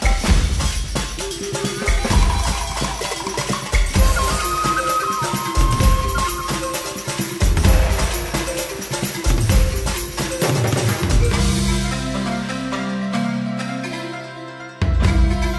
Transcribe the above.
(no speech)